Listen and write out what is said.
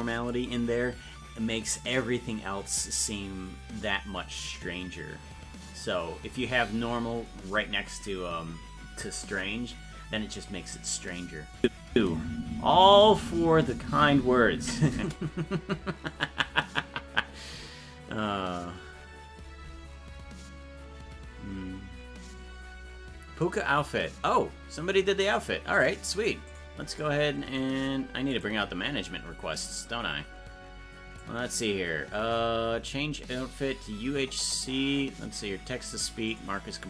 normality in there, it makes everything else seem that much stranger. So if you have normal right next to strange, then it just makes it stranger. All for the kind words. Puka outfit. Oh, somebody did the outfit. Alright, sweet. Let's go ahead and... I need to bring out the management requests, don't I? Well, let's see here. Change outfit to UHC. Let's see here. Text to speech. Marcus